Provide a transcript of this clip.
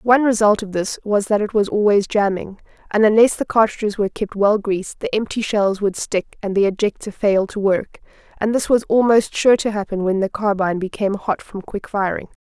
One result of this was that it was always jamming, and unless the cartridges were kept well greased, the empty shells would stick and the ejector fail to work, and this was almost sure to happen when the carbine became hot from quick firing.